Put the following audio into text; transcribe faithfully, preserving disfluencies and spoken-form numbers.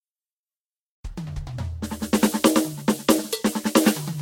(no speech)